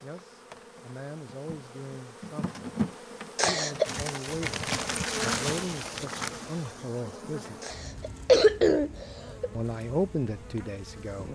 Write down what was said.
Yes, a man is always doing something. Even if it's only waiting. Waiting is such an unheroic business. When I opened it 2 days ago,